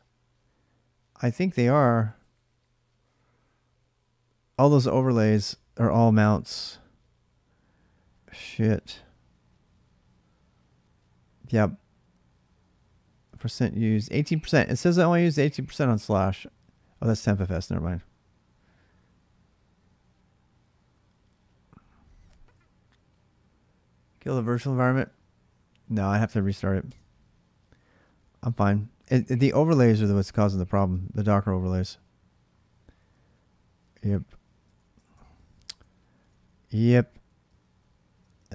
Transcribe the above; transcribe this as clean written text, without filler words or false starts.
I think they are. All those overlays are all mounts. Shit. Yep. Percent used. 18%. It says I only used 18% on Slash. Oh, that's TempFS. Never mind. Kill the virtual environment. No, I have to restart it. I'm fine. The overlays are what's causing the problem. The Docker overlays. Yep. Yep.